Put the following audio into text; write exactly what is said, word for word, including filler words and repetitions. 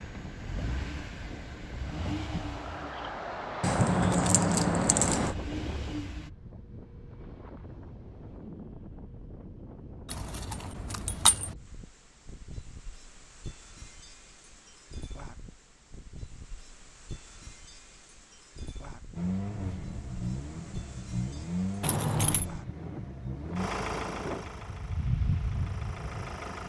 (no speech)